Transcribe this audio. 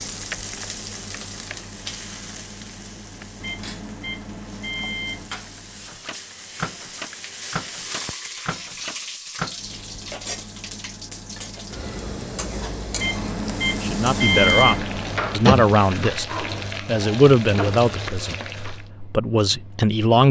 Should not be better off. It was not a round disc, as it would have been without the prism, but was an elongated